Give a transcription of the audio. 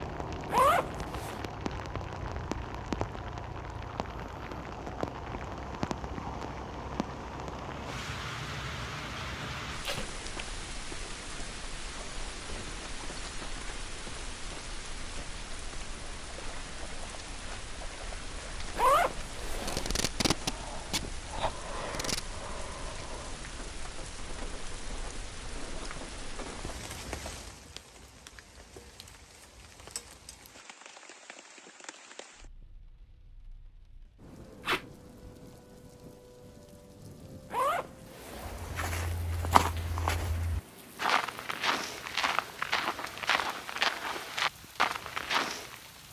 (no speech)